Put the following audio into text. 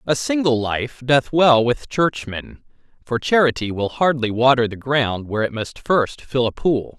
A single life doth well with churchmen, for charity will hardly water the ground where it must first fill a pool.